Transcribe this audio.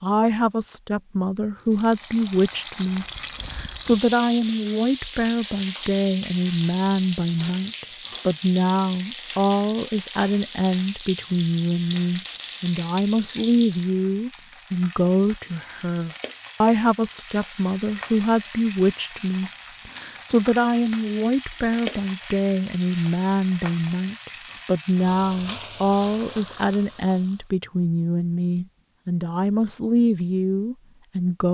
I have a stepmother who has bewitched me, so that I am a white bear by day and a man by night. But now all is at an end between you and me, and I must leave you and go to her. I have a stepmother who has bewitched me, so that I am a white bear by day and a man by night. But now all is at an end between you and me, and I must leave you and go